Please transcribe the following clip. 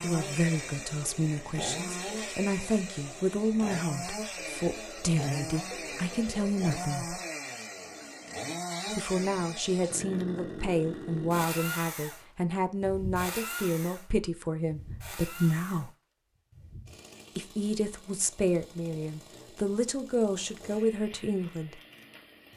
You are very good to ask me no questions, and I thank you with all my heart, for, dear lady, I can tell you nothing. Before now she had seen him look pale and wild and haggard, and had known neither fear nor pity for him. But now, if Edith would spare Miriam, the little girl should go with her to England.